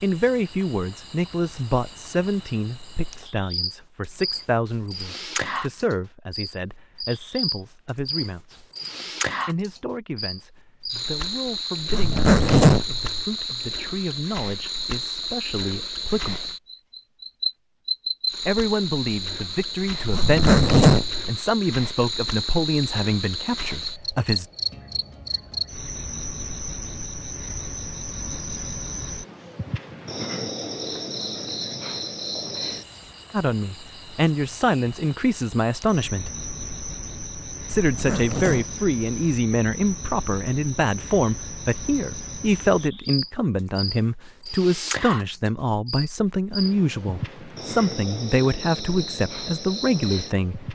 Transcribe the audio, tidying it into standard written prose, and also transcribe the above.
In very few words, Nicholas bought 17 picked stallions for 6,000 rubles to serve, as he said, as samples of his remounts. In historic events, the rule forbidding access of the fruit of the tree of knowledge is specially applicable. Everyone believed the victory to have been complete, and some even spoke of Napoleon's having been captured, of his on me, and your silence increases my astonishment. Considered such a very free and easy manner improper and in bad form, but here he felt it incumbent on him to astonish them all by something unusual, something they would have to accept as the regular thing